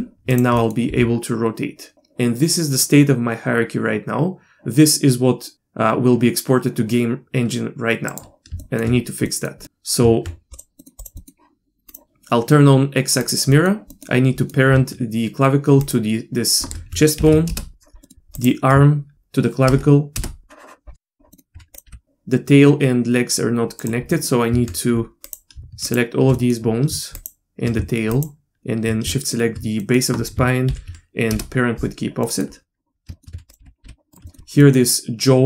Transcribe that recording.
and now I'll be able to rotate. And this is the state of my hierarchy right now. This is what will be exported to Game Engine right now. And I need to fix that. So I'll turn on X-axis mirror. I need to parent the clavicle to this chest bone, the arm to the clavicle. The tail and legs are not connected, so I need to select all of these bones and the tail, and then shift select the base of the spine and parent with keep offset. Here this jaw